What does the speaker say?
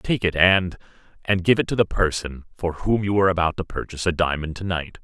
Take it and give it to the person for whom you are about to purchase a diamond tonight.